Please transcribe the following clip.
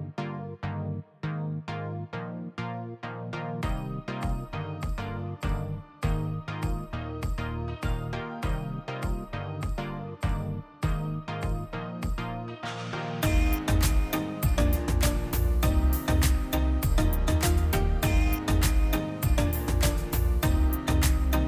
(no speech)